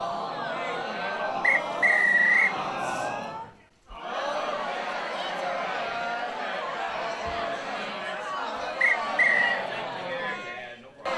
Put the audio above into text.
(no speech)